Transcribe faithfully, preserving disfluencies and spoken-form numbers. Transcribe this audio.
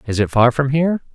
Is it far from here?